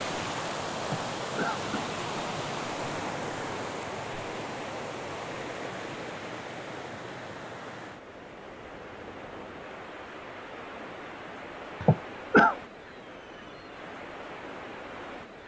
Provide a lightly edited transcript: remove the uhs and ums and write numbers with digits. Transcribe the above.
(no speech)